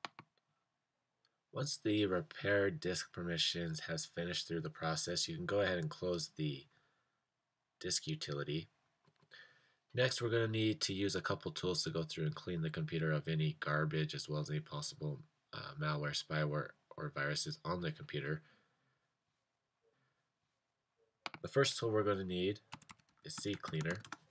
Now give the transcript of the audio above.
Once the repair disk permissions has finished through the process, you can go ahead and close the disk utility. Next, we're going to need to use a couple tools to go through and clean the computer of any garbage as well as any possible malware, spyware, or viruses on the computer. The first tool we're going to need is CCleaner.